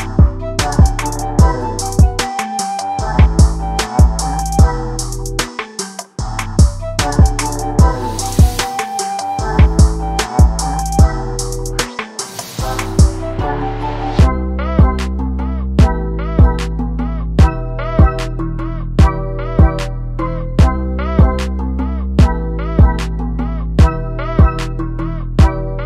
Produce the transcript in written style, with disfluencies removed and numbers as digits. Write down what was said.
(no speech)